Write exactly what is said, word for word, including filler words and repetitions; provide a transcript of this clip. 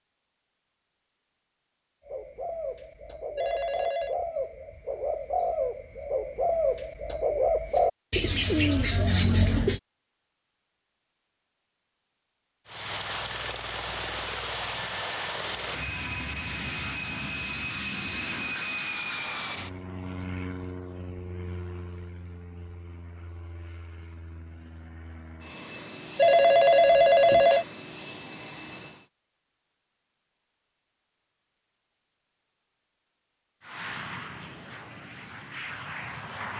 (no speech)